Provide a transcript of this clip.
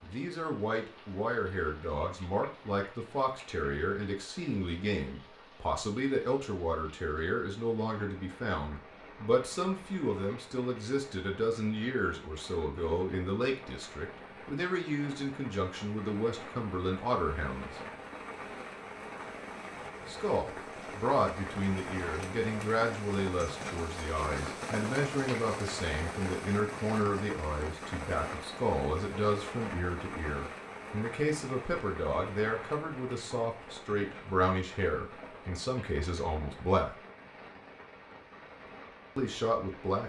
These are white, wire-haired dogs marked like the Fox Terrier and exceedingly game. Possibly the Elterwater Terrier is no longer to be found, but some few of them still existed a dozen years or so ago in the Lake District, where they were used in conjunction with the West Cumberland Otterhounds. Skull, broad between the ears, getting gradually less towards the eyes, and measuring about the same from the inner corner of the eyes to back of skull as it does from ear to ear. In the case of a pepper dog, they are covered with a soft, straight, brownish hair, in some cases almost black. Shot with black